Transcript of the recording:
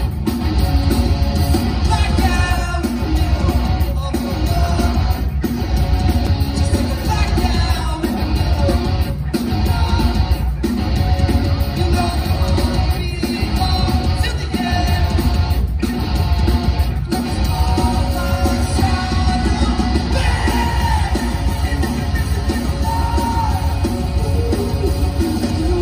(no speech)